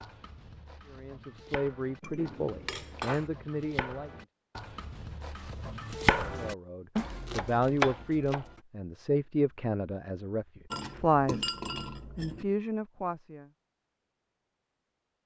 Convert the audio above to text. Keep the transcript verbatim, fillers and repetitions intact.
experience of slavery pretty fully, and the committee enlightened the railroad, the value of freedom, and the safety of Canada as a refuge. Flies. Infusion of quassia.